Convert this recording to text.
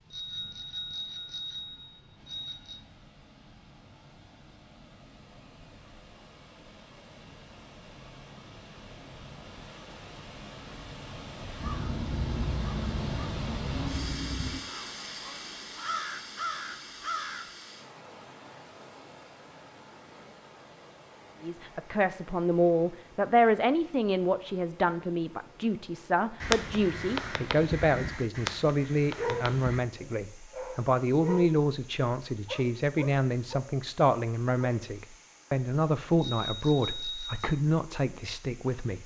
A curse upon them all, that there is anything in what she has done for me but duty, sir, but duty. It goes about its business solidly and unromantically, and by the ordinary laws of chance it achieves every now and then something startling and romantic. Spend another fortnight abroad. I could not take this stick with me.